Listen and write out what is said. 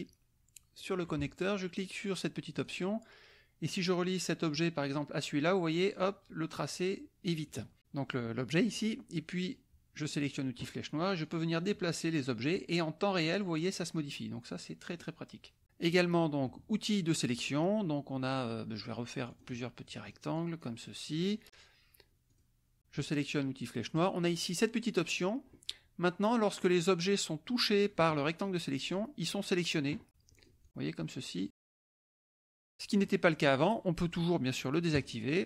Sur le connecteur, je clique sur cette petite option, et si je relie cet objet par exemple à celui-là, vous voyez, hop, le tracé est vite. Donc l'objet ici, et puis je sélectionne l'outil flèche noire, je peux venir déplacer les objets, et en temps réel, vous voyez, ça se modifie. Donc ça, c'est très très pratique. Également, donc, outils de sélection, donc on a, je vais refaire plusieurs petits rectangles, comme ceci. Je sélectionne l'outil flèche noire, on a ici cette petite option. Maintenant, lorsque les objets sont touchés par le rectangle de sélection, ils sont sélectionnés. Vous voyez, comme ceci. Ce qui n'était pas le cas avant, on peut toujours bien sûr le désactiver.